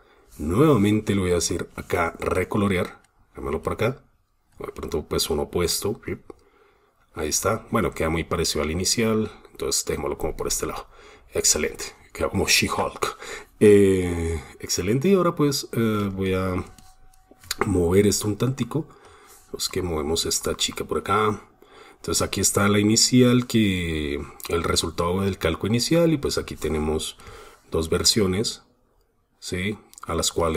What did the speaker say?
Nuevamente le voy a hacer acá recolorear. Déjamelo por acá. De pronto pues uno opuesto. Ahí está. Bueno, queda muy parecido al inicial. Entonces dejémoslo como por este lado. Excelente. Queda como She-Hulk. Excelente. Y ahora pues voy a mover esto un tantico. Pues que movemos esta chica por acá. Entonces aquí está la inicial, que el resultado del calco inicial. Y pues aquí tenemos dos versiones, ¿sí? A las cuales